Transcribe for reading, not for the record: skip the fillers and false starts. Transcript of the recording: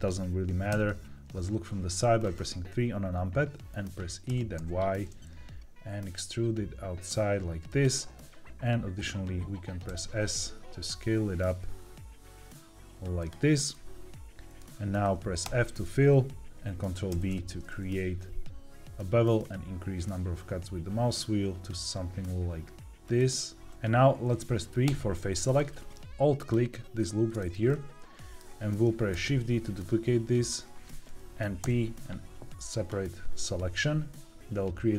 doesn't really matter. Let's look from the side by pressing 3 on a numpad and press E, then Y, and extrude it outside like this. And additionally, we can press S to scale it up like this. And now press F to fill and Ctrl B to create a bevel and increase number of cuts with the mouse wheel to something like this. And now let's press 3 for face select. Alt click this loop right here, and we'll press Shift D to duplicate this, and P and separate selection. That will create